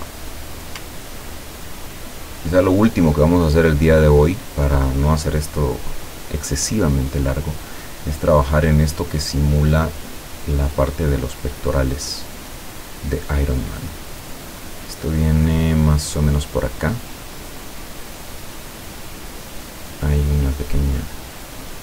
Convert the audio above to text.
Quizá lo último que vamos a hacer el día de hoy, para no hacer esto excesivamente largo, es trabajar en esto que simula la parte de los pectorales de Iron Man. Esto viene más o menos por acá. Hay una pequeña